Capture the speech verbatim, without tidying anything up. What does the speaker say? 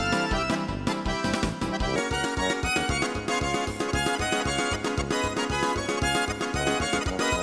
(no speech)